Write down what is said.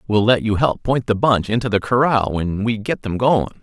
We'll let you help point the bunch into the corral when we get them going.